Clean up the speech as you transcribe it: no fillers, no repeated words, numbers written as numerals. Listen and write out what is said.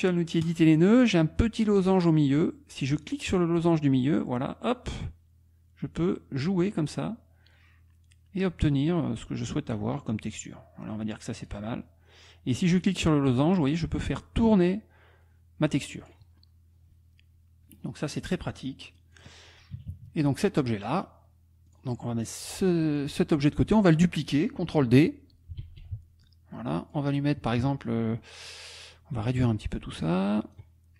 Sur l'outil éditer les nœuds, j'ai un petit losange au milieu. Si je clique sur le losange du milieu, voilà, hop, je peux jouer comme ça et obtenir ce que je souhaite avoir comme texture. Voilà, on va dire que ça c'est pas mal. Et si je clique sur le losange, vous voyez, je peux faire tourner ma texture. Donc ça c'est très pratique. Et donc cet objet-là, donc on va mettre cet objet de côté, on va le dupliquer, CTRL D. Voilà, on va lui mettre par exemple... on va réduire un petit peu tout ça.